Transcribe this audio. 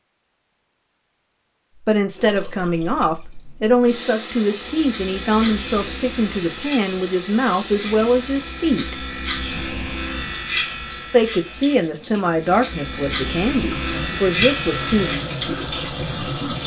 But instead of coming off, it only stuck to his teeth, and he found himself sticking to the pan with his mouth as well as his feet. They could see in the semi-darkness was the candy, for Zip was too